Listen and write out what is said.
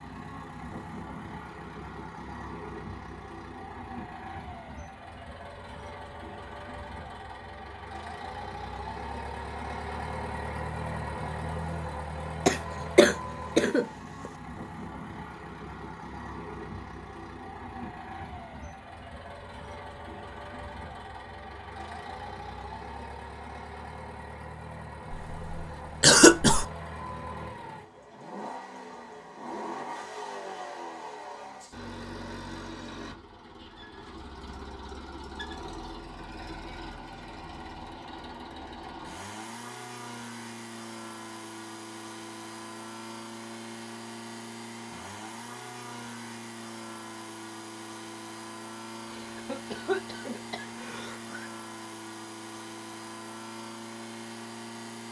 (no speech)